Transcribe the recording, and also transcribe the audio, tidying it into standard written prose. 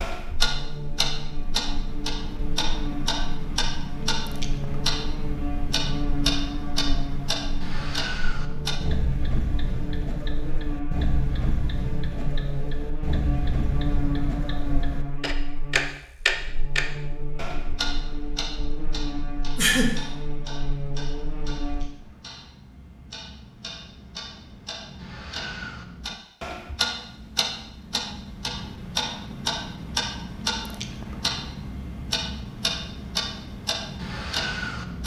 (no speech)